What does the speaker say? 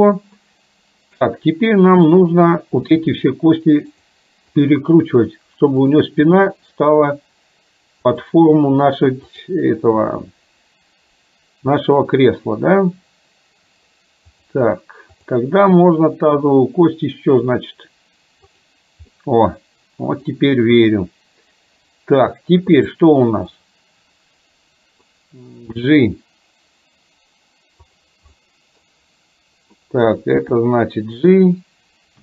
Так, теперь нам нужно вот эти все кости перекручивать, чтобы у него спина стала под форму нашего кресла, да? Так, тогда можно тазовую кость еще, значит. О, вот теперь верю. Так, теперь что у нас? G. Так, это значит G.